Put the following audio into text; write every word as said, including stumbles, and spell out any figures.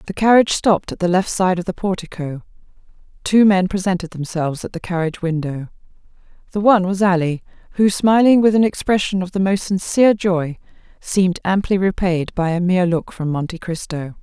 The carriage stopped at the left side of the portico. Two men presented themselves at the carriage window. The one was Ali, who, smiling with an expression of the most sincere joy, seemed amply repaid by a mere look from Monte Cristo.